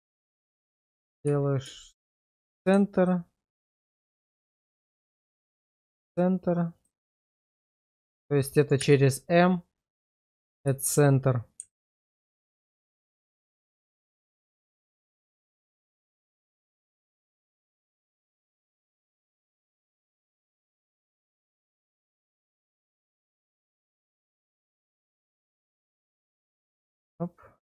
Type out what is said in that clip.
Делаешь центр. Центр. То есть это через M. Это центр. Оп.